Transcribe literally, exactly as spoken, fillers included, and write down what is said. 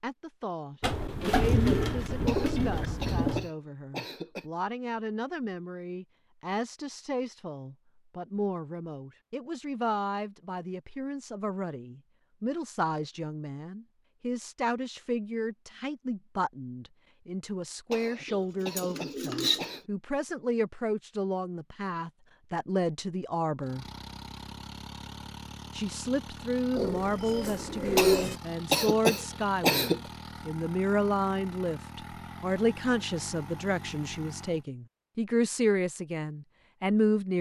At the thought, a wave of physical disgust passed over her, blotting out another memory as distasteful but more remote. It was revived by the appearance of a ruddy, middle-sized young man, his stoutish figure tightly buttoned into a square-shouldered overcoat, who presently approached along the path that led to the arbor. She slipped through the marble vestibule and soared skyward in the mirror-lined lift, hardly conscious of the direction she was taking. He grew serious again and moved near